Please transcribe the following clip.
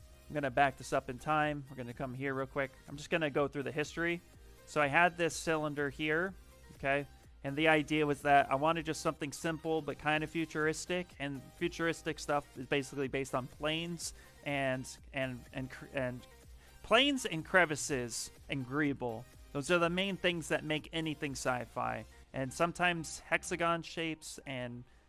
I'm going to back this up in time. We're going to come here real quick. I'm just going to go through the history. So I had this cylinder here, okay? And the idea was that I wanted just something simple but kind of futuristic. And futuristic stuff is basically based on planes and planes and crevices and greeble. Those are the main things that make anything sci-fi. And sometimes hexagon shapes and